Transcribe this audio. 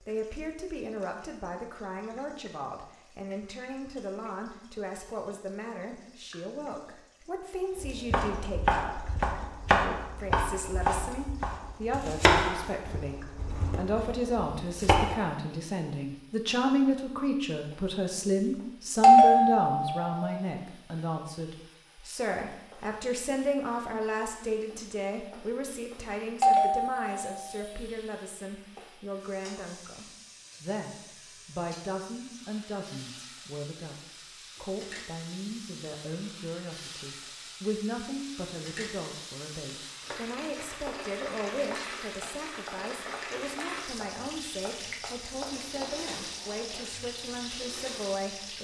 They appeared to be interrupted by the crying of Archibald, and in turning to the lawn to ask what was the matter, she awoke. "What fancies you do take up, Francis Levison?" The other bowed respectfully, and offered his arm to assist the Count in descending. The charming little creature put her slim, sunburned arms round my neck and answered, "Sir, after sending off our last dated today, we received tidings of the demise of Sir Peter Levison, your grand-uncle." Then, by dozens and dozens, were the gulls, caught by means of their own curiosity, with nothing but a little dog for a bait. When I expected or wished for the sacrifice, it was not for my own sake. I told you so then. Way to Switzerland, to Savoy,